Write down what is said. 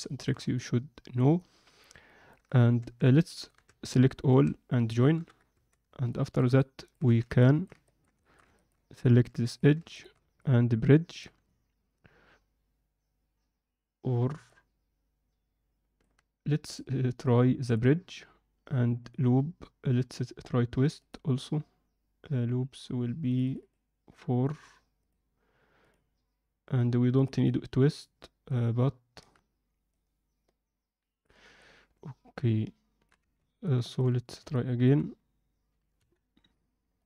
and tricks you should know. And let's select all and join. And after that, we can select this edge and bridge, or let's try the bridge and loop. Let's try twist also. Loops will be 4, and we don't need a twist, but okay. So let's try again.